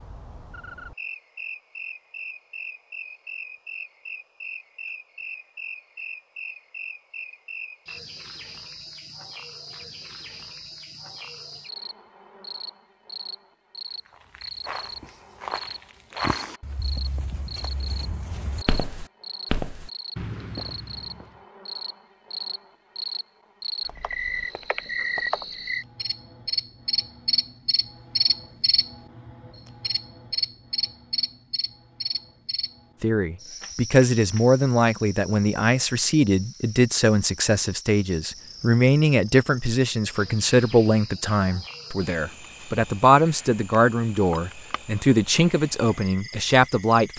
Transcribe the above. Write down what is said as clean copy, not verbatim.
Theory, because it is more than likely that when the ice receded, it did so in successive stages, remaining at different positions for a considerable length of time. Were there, but at the bottom stood the guardroom door, and through the chink of its opening, a shaft of light